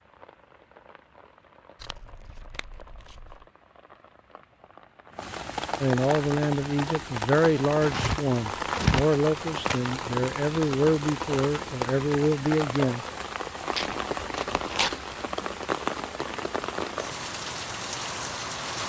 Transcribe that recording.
In all the land of Egypt, a very large swarm, more locusts than there ever were before or ever will be again.